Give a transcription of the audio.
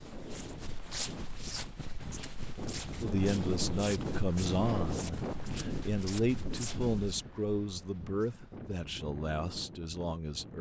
The endless night comes on, and late to fullness grows the birth that shall last as long as